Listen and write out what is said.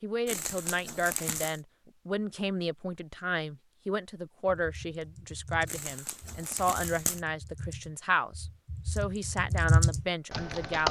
He waited till night darkened, and, when came the appointed time, he went to the quarter she had described to him, and saw and recognized the Christian's house. So he sat down on the bench under the gallery